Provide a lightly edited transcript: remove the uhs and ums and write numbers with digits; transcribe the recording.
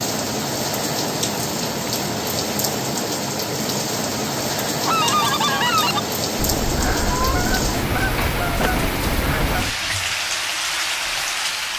(no speech)